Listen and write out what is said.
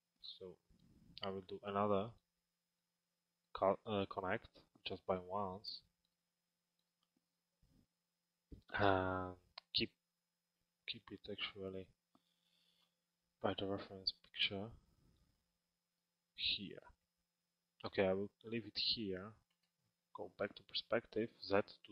So I will do another connect just by once and keep it actually by the reference picture here. Okay, I will leave it here, go back to perspective, Z to